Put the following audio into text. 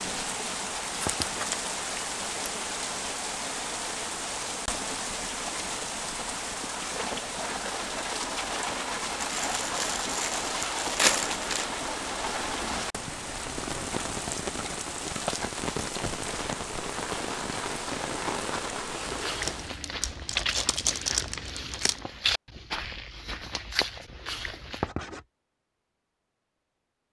(no speech)